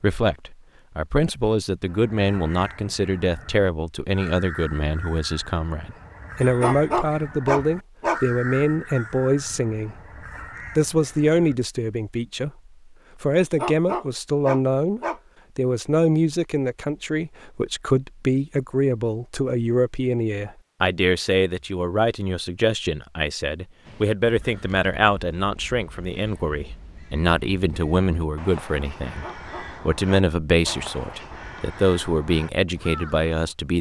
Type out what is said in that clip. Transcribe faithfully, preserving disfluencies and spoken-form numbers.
Reflect. Our principle is that the good man will not consider death terrible to any other good man who is his comrade. In a remote part of the building, there were men and boys singing. This was the only disturbing feature, for as the gamut was still unknown, there was no music in the country which could be agreeable to a European ear. I dare say that you are right in your suggestion, I said. We had better think the matter out and not shrink from the inquiry, and not even to women who are good for anything, or to men of a baser sort, that those who are being educated by us to be